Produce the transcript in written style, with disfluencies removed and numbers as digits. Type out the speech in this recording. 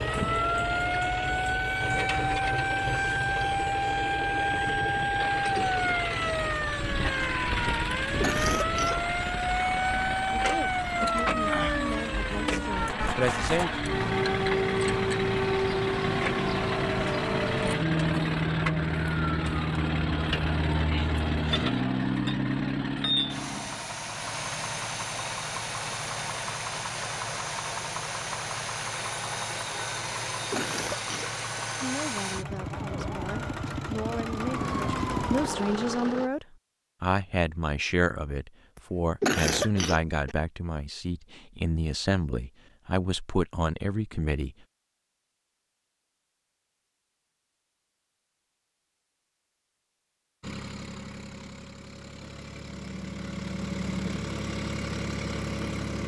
Vielleicht sehen. No strangers on the road? I had my share of it, for as soon as I got back to my seat in the assembly, I was put on every committee.